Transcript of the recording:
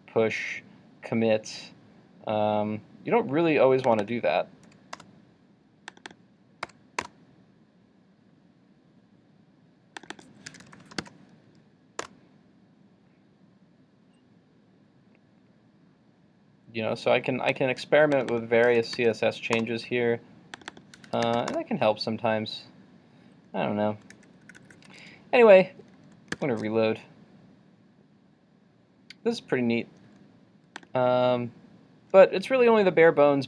push, commit. You don't really always want to do that. You know, so I can experiment with various CSS changes here, and that can help sometimes. I don't know. Anyway, I'm going to reload. This is pretty neat, but it's really only the bare bones